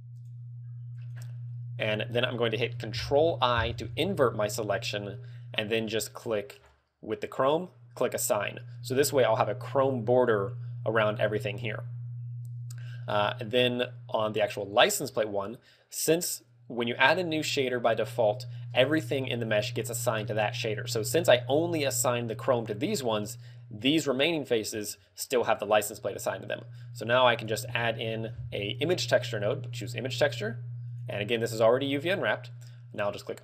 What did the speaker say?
And then I'm going to hit Control-I to invert my selection, and then just click with the Chrome, click Assign. So this way I'll have a Chrome border around everything here. Then on the actual license plate one, since when you add a new shader by default, everything in the mesh gets assigned to that shader. So since I only assigned the Chrome to these ones, these remaining faces still have the license plate assigned to them. So now I can just add in a image texture node, choose image texture, and again this is already UV unwrapped. Now I'll just click